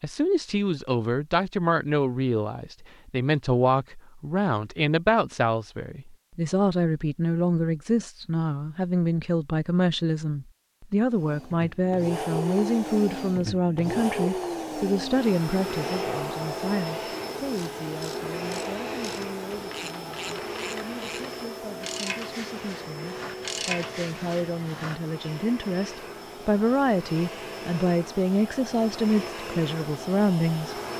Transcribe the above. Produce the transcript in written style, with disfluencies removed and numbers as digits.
As soon as tea was over, Dr. Martineau realized they meant to walk round and about Salisbury. This art, I repeat, no longer exists now, having been killed by commercialism. The other work might vary from raising food from the surrounding country to the study and practice of art and science. By its being carried on with intelligent interest, by variety, and by its being exercised amidst pleasurable surroundings.